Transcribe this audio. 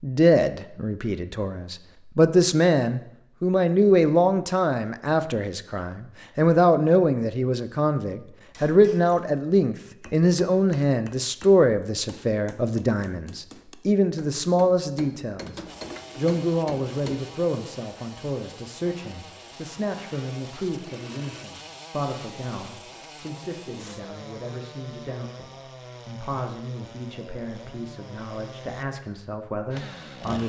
"Dead," repeated Torres. "But this man, whom I knew a long time after his crime, and without knowing that he was a convict, had written out at length in his own hand the story of this affair of the diamonds, even to the smallest details." Joam Garral was ready to throw himself on Torres, to search him, to snatch from him the proof of his innocence. Father Fagel persisted in doubting whatever seemed doubtful, and pausing with each apparent piece of knowledge to ask himself whether, on this